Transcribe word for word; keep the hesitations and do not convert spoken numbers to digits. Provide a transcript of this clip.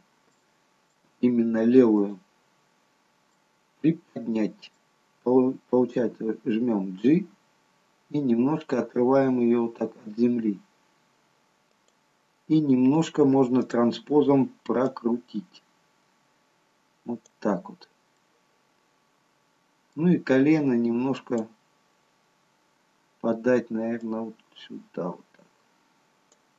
именно левую приподнять. Получается, жмем G и немножко отрываем ее вот так от земли. И немножко можно транспозом прокрутить. Вот так вот. Ну и колено немножко подать, наверное, вот сюда вот так.